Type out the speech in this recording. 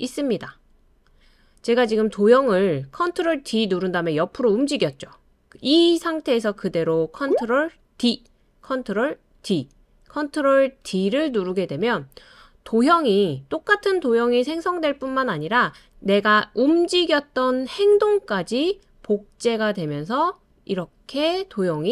있습니다. 제가 지금 도형을 컨트롤 D 누른 다음에 옆으로 움직였죠. 이 상태에서 그대로 컨트롤 D, 컨트롤 D, 컨트롤 D를 누르게 되면 도형이 똑같은 도형이 생성될 뿐만 아니라 내가 움직였던 행동까지 복제가 되면서 이렇게 도형이